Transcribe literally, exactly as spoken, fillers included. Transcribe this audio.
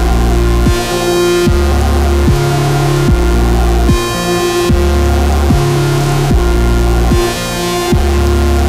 (no speech)